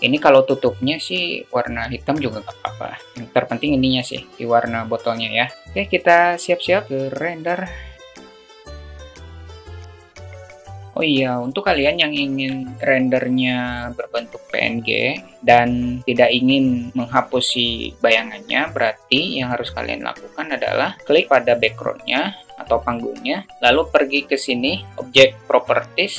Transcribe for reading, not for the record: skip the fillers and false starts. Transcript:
Ini kalau tutupnya sih warna hitam juga nggak apa-apa. Yang terpenting ininya sih, di warna botolnya ya. Oke, kita siap-siap ke render. Oh iya, untuk kalian yang ingin rendernya berbentuk PNG dan tidak ingin menghapus si bayangannya, berarti yang harus kalian lakukan adalah klik pada backgroundnya atau panggungnya, lalu pergi ke sini, object properties,